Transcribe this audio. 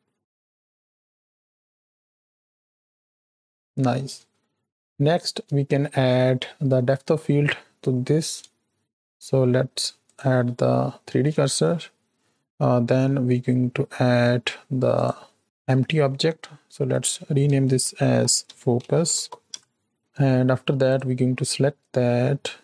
Nice. Next, we can add the depth of field to this. So let's add the 3D cursor. Then we're going to add the empty object. So let's rename this as focus. And after that, we're going to select that